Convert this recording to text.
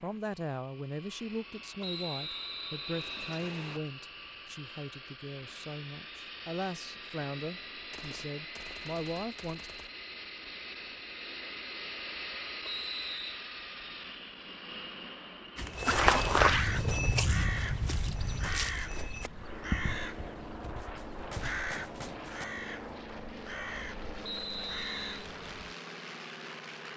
From that hour, whenever she looked at Snow White, her breath came and went, she hated the girl so much. "Alas, Flounder," he said, "my wife wants..."